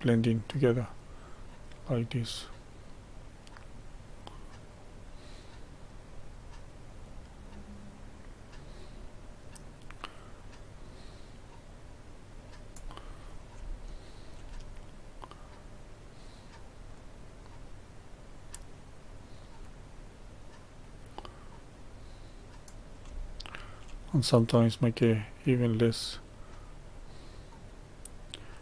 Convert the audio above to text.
blending together like this. And sometimes make it even less